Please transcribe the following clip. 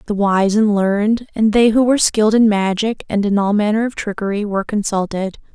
The wise and learned, and they who were skilled in magic and in all manner of trickery, were consulted.